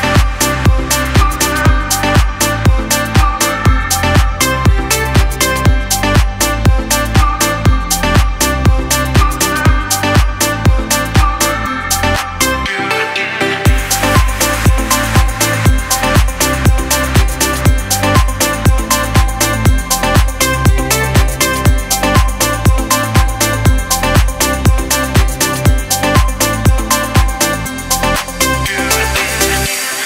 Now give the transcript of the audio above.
(no speech)